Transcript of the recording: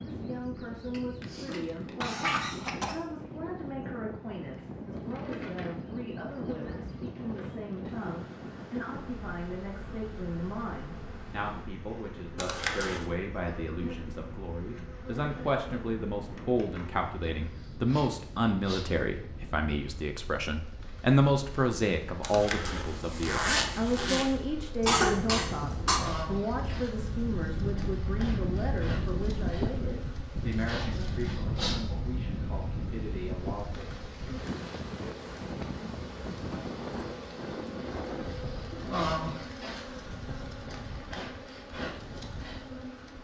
This young person was pretty unpleasant, but I was glad to make her acquaintance, as well as the 3 other women speaking the same tongue and occupying the next station in the mine. Now the people, which is thus carried away by the illusions of glory, is unquestionably the most bold and calculating, the most unmilitary, if I may use the expression, and the most prosaic of all the peoples of the earth. I was going each day to the hilltop to watch for the steamers which would bring the letters for which I waited. The Americans frequently term what we should call cupidity a lawful pursuit.